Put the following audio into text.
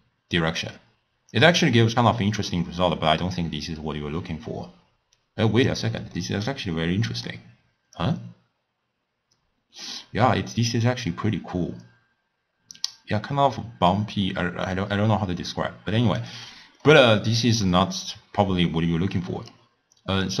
direction. It actually gives kind of interesting result, but I don't think this is what you're looking for. Wait a second, this is actually very interesting. Huh? Yeah, this is actually pretty cool. Yeah, kind of bumpy. I don't know how to describe, but anyway. But this is not probably what you're looking for. So